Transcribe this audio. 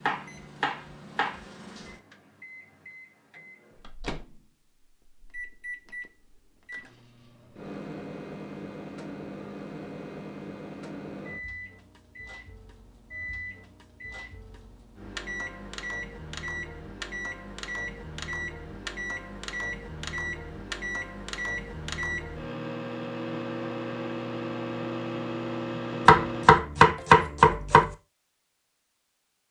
(no speech)